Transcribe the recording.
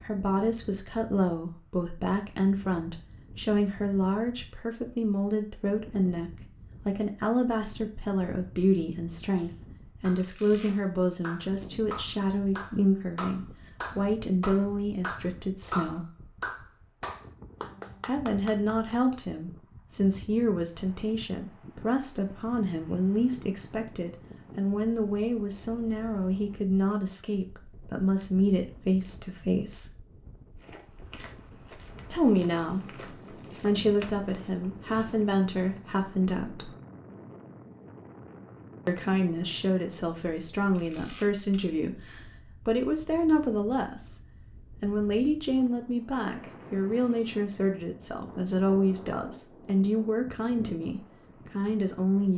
Her bodice was cut low, both back and front, showing her large, perfectly molded throat and neck, like an alabaster pillar of beauty and strength, and disclosing her bosom just to its shadowy incurving, white and billowy as drifted snow. Heaven had not helped him, since here was temptation, thrust upon him when least expected, and when the way was so narrow he could not escape, but must meet it face to face. "Tell me now," and she looked up at him, half in banter, half in doubt. Her kindness showed itself very strongly in that first interview, but it was there nevertheless, and when Lady Jane led me back, your real nature asserted itself, as it always does, and you were kind to me, kind as only